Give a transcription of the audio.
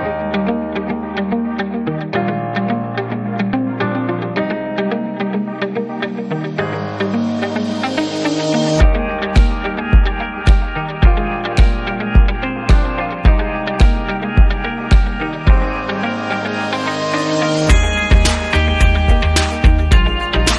(no speech)